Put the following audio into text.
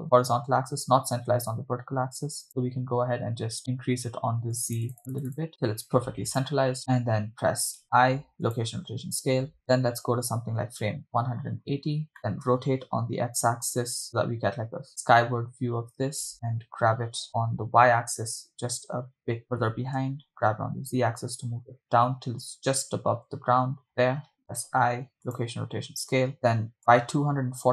horizontal axis, not centralized on the vertical axis. So we can go ahead and just increase it on the Z a little bit till it's perfectly centralized, and then press I, location rotation scale. Then let's go to something like frame 180, then rotate on the x-axis so that we get like a skyward view of this, and grab it on the y-axis just a bit further behind, grab it on the z-axis to move it down till it's just above the ground there. Press I, location rotation scale, then by 240